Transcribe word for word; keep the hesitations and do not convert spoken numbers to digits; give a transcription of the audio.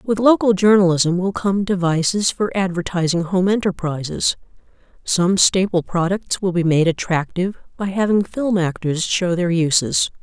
With local journalism will come devices for advertising home enterprises. Some staple products will be made attractive by having film actors show their uses.